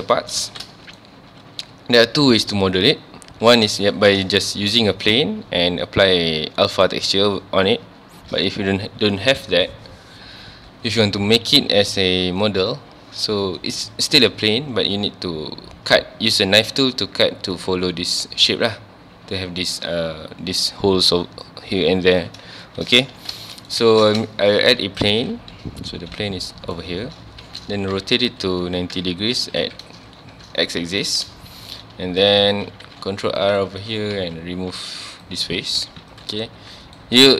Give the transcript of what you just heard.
parts. There are two ways to model it. One is by just using a plane and apply alpha texture on it. But if you don't have that, if you want to make it as a model, so it's still a plane, but you need to use a knife tool to cut to follow this shape lah, to have this holes here and there. Okay, so I add a plane. So the plane is over here. Then rotate it to 90 degrees at x-axis, and then Ctrl R over here and remove this face. Okay, you